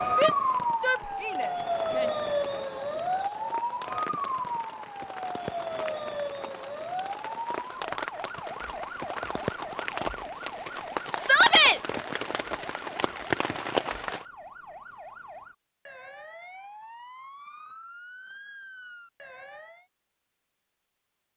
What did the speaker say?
Mr. Penis, can you... Stop it!